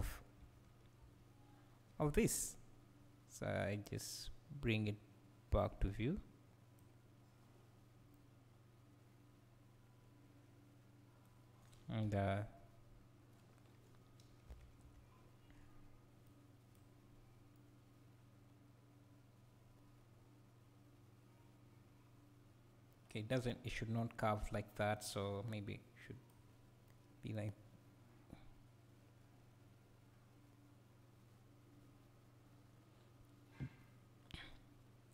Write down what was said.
of this. So I just bring it back to view. And okay, it should not curve like that, so maybe it should be like